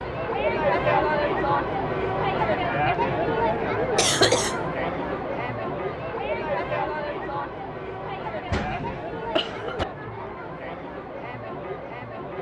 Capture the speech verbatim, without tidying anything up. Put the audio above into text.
(no speech)